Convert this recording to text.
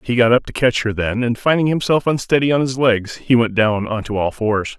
He got up to catch her then, and finding himself unsteady on his legs, he went down onto all fours.